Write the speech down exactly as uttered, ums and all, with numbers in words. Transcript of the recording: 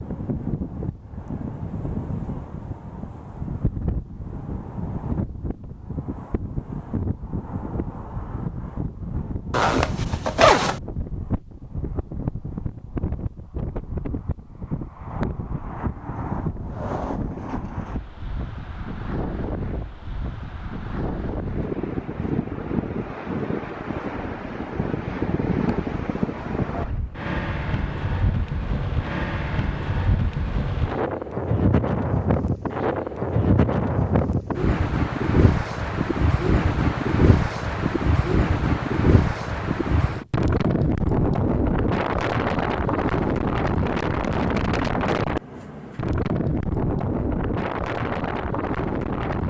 (no speech)